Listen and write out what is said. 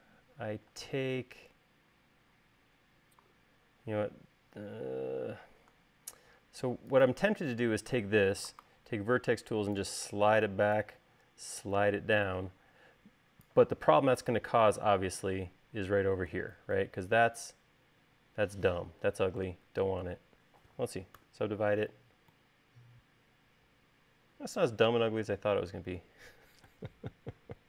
I take, you know what, so what I'm tempted to do is take this, take vertex tools and just slide it back, slide it down. But the problem that's going to cause, obviously, is right over here, right? Because that's dumb. That's ugly. Don't want it. Let's see. Subdivide it. That's not as dumb and ugly as I thought it was going to be.